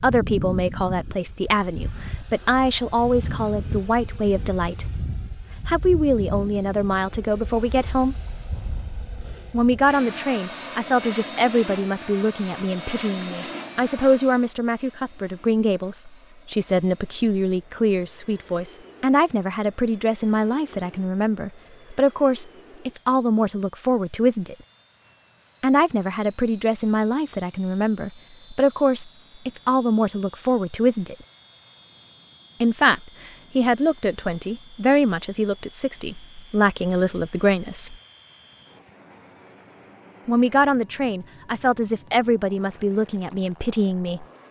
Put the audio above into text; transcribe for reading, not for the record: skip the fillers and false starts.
Other people may call that place the Avenue, but I shall always call it the White Way of Delight. Have we really only another mile to go before we get home? When we got on the train, I felt as if everybody must be looking at me and pitying me. I suppose you are Mr. Matthew Cuthbert of Green Gables, she said in a peculiarly clear, sweet voice. And I've never had a pretty dress in my life that I can remember. But of course, it's all the more to look forward to, isn't it? And I've never had a pretty dress in my life that I can remember. But of course, it's all the more to look forward to, isn't it? In fact, he had looked at 20 very much as he looked at 60, lacking a little of the grayness. When we got on the train, I felt as if everybody must be looking at me and pitying me.